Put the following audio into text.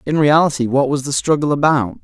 In reality, what was the struggle about?